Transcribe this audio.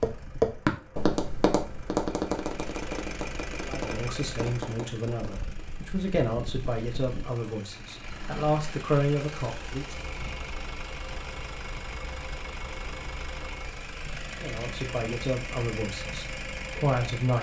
My horse exclaims more to than other, which was again answered by yet other voices. At last the crowing of a cock reached answered by yet other voices. Quiet of night